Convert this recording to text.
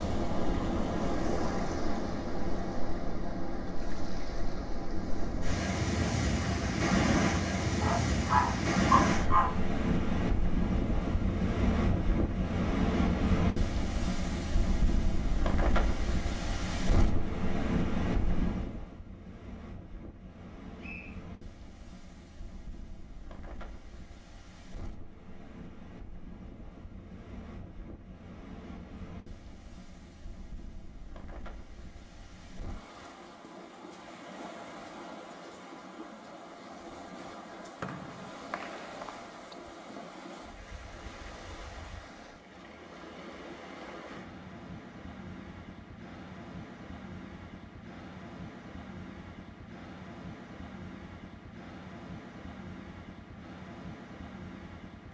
(no speech)